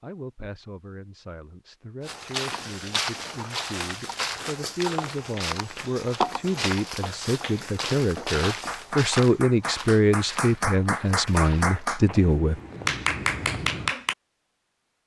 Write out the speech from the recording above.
I will pass over in silence the rapturous meetings which ensued, for the feelings of all were of too deep and sacred a character for so inexperienced a pen as mine to deal with.